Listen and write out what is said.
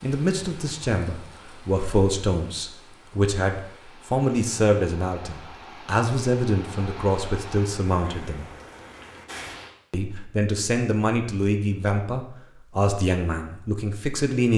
In the midst of this chamber were 4 stones, which had formerly served as an altar, as was evident from the cross which still surmounted them. Then to send the money to Luigi Vampa, asked the young man, looking fixedly in